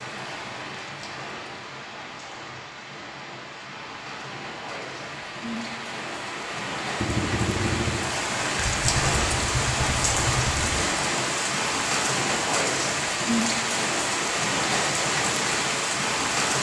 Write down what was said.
(no speech)